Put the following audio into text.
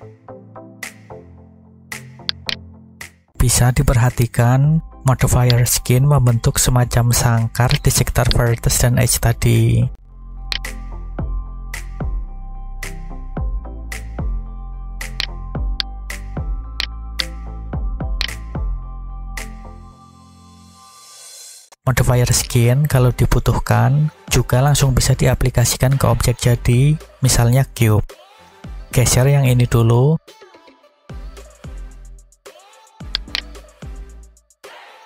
Bisa diperhatikan, modifier skin membentuk semacam sangkar di sekitar vertex dan edge tadi. Modifier skin kalau dibutuhkan juga langsung bisa diaplikasikan ke objek jadi, misalnya cube. Geser yang ini dulu.